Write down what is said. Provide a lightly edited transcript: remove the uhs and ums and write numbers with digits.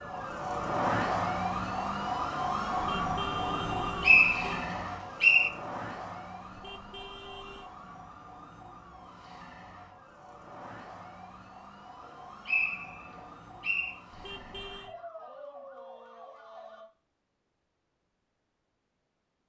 (no speech)